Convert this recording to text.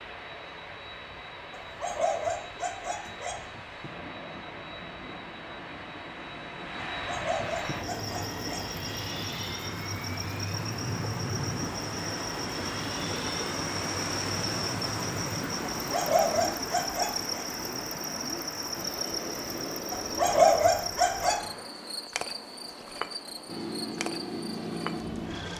(no speech)